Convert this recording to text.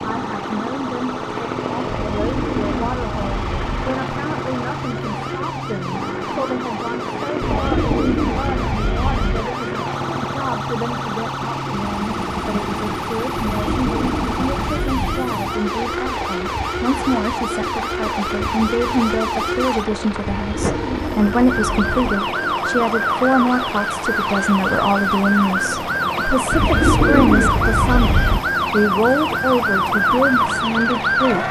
I have known them to take off the road to a water hole, when apparently nothing can stop them, so they have gone so far in the mud and water that it was a tough job for them to get up again, but it was a good measure, and it took them strides and good action. Once more she sent for the carpenter and bade him build a third addition to the house, and when it was completed, she added 4 more cots to the dozen that were already in use. Pacific Springs, the summer, we rolled over to big sandy creek